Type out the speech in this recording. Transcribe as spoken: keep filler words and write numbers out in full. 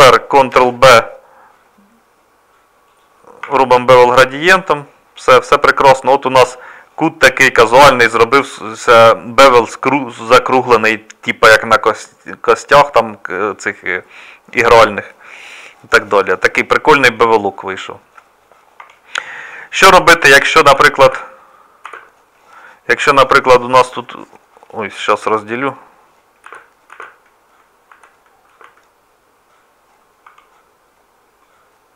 Тепер контрол-Б, робимо бевел градієнтом. Все, все прекрасно. От у нас кут такий казуальний, зробився бевел закруглений, типу як на костях там цих ігральних і так далі. Такий прикольний бевелок вийшов. Що робити, якщо, наприклад, якщо, наприклад, у нас тут, ой, зараз розділю.